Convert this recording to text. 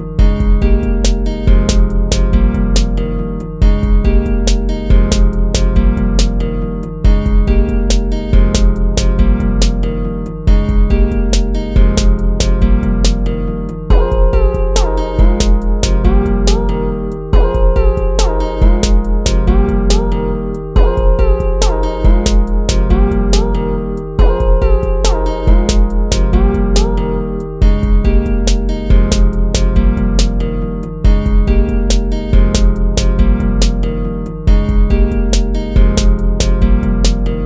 (no speech)